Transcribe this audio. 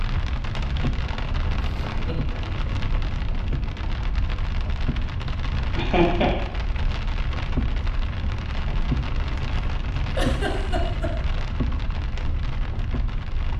(no speech)